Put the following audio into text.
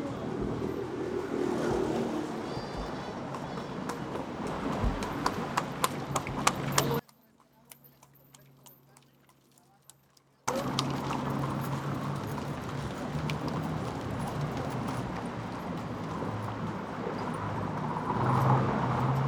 (no speech)